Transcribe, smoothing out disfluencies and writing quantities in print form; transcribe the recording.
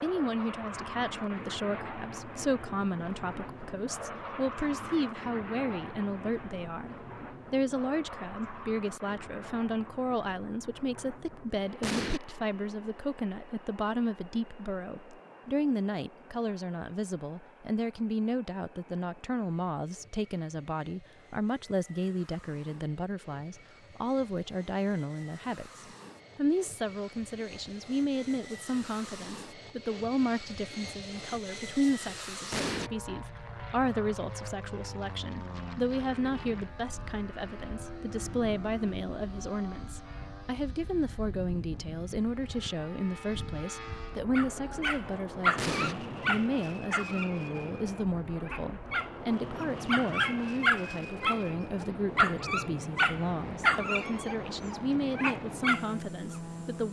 Anyone who tries to catch one of the shore crabs, so common on tropical coasts, will perceive how wary and alert they are. There is a large crab, Birgus latro, found on coral islands which makes a thick bed of the picked fibers of the coconut at the bottom of a deep burrow. During the night, colors are not visible, and there can be no doubt that the nocturnal moths, taken as a body, are much less gaily decorated than butterflies, all of which are diurnal in their habits. From these several considerations, we may admit with some confidence that the well-marked differences in color between the sexes of certain species are the results of sexual selection, though we have not here the best kind of evidence, the display by the male of his ornaments. I have given the foregoing details in order to show, in the first place, that when the sexes of butterflies differ, the male, as a general rule, is the more beautiful, and departs more from the usual type of coloring of the group to which the species belongs. Several considerations, we may admit with some confidence that the